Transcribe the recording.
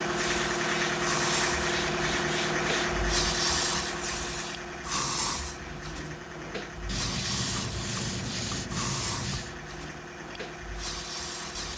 (no speech)